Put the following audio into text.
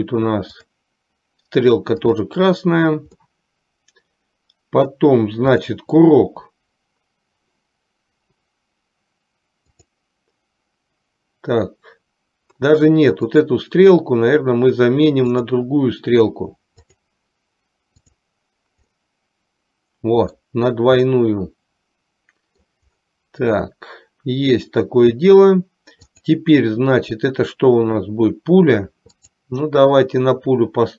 у нас стрелка тоже красная. Потом, значит, курок. Так, даже нет, вот эту стрелку, наверное, мы заменим на другую стрелку. Вот, на двойную. Так, есть такое дело. Теперь, значит, это что у нас будет? Пуля. Ну, давайте на пулю поставим.